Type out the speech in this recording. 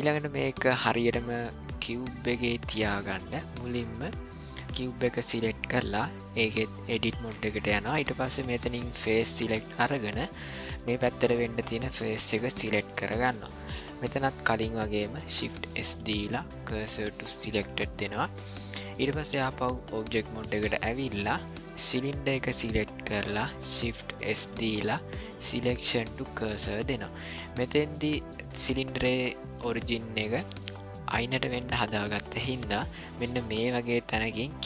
ඊළඟට මේක හරියටම කියුබ් එකේ තියාගන්න මුලින්ම කියුබ් එක සිලෙක්ට් කරලා ඒකෙත් එඩිට් මොඩ් එකට යනවා. ඊට පස්සේ මෙතනින් ෆේස් සිලෙක්ට් අරගෙන මේ පැත්තට වෙන්න තියෙන ෆේස් එක සිලෙක්ට් කරගන්නවා. මෙතනත් කලින් වගේම shift S දීලා cursor to selected දෙනවා. ඊට පස්සේ ආපහු object mode එකට ඇවිල්ලා cylinder එක සිලෙක්ට් කරලා shift S දීලා selection to cursor දෙනවා. මෙතෙන්දී cylinder origin එක අයිනට වෙන්න හදාගත්ත හින්දා මෙන්න මේ වගේ තැනකින්